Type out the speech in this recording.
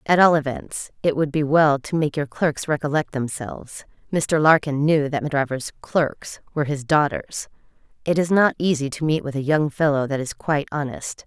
At all events, it would be well to make your clerks recollect themselves. Mr. Larkin knew that Medravers' clerks were his daughters. It is not easy to meet with a young fellow that is quite honest.